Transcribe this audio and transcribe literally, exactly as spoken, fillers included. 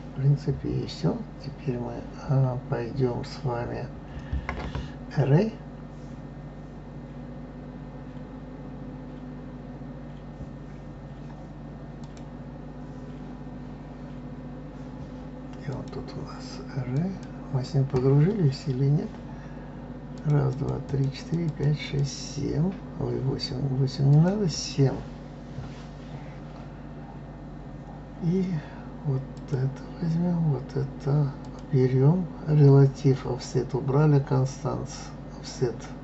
В принципе, и все. Теперь мы а, пойдем с вами Array. И вот тут у нас Array. Мы с ним погружились или нет? Раз, два, три, четыре, пять, шесть, семь. Ой, восемь. восемь не надо, семь. И вот это возьмем, вот это берем. Relative offset убрали, constants offset